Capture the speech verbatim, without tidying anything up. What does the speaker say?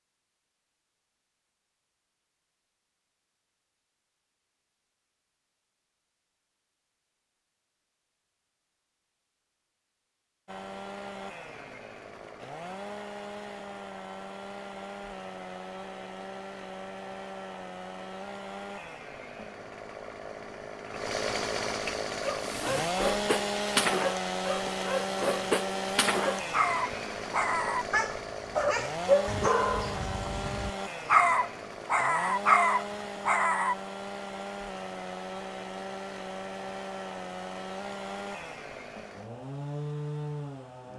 (no speech)